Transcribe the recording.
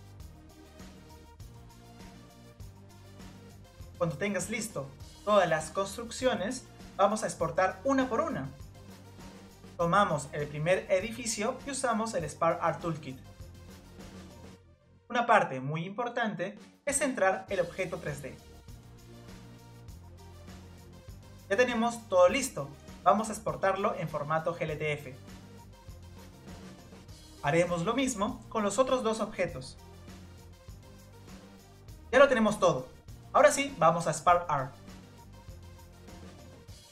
Cuando tengas listo todas las construcciones, vamos a exportar una por una. Tomamos el primer edificio y usamos el Spark Art Toolkit. Una parte muy importante es centrar el objeto 3D. Ya tenemos todo listo. Vamos a exportarlo en formato GLTF. Haremos lo mismo con los otros dos objetos. Ya lo tenemos todo. Ahora sí, vamos a Spark Art.